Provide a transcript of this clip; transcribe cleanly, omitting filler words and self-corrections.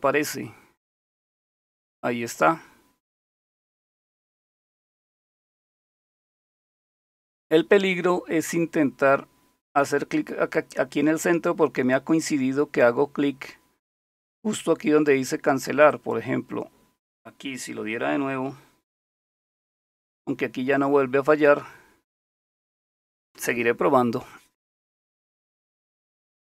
parece. Ahí está. El peligro es intentar hacer clic aquí en el centro, porque me ha coincidido que hago clic justo aquí donde dice cancelar. Por ejemplo, aquí si lo diera de nuevo, aunque aquí ya no vuelve a fallar, seguiré probando.